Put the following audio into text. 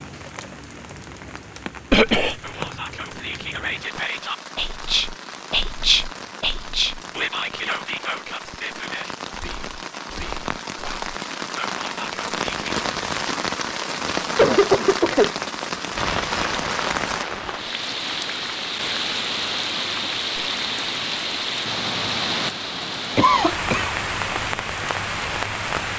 Completely rated beta. H. With Ikiobi focus.